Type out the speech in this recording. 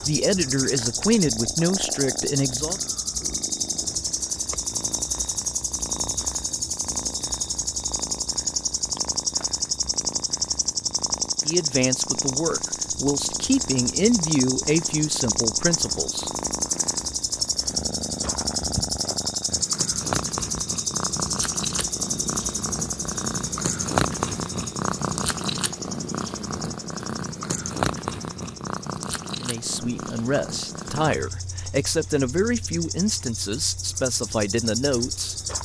The editor is acquainted with no strict and exhaustive. He advanced with the work, whilst keeping in view a few simple principles. In a sweet unrest, tire, except in a very few instances specified in the notes,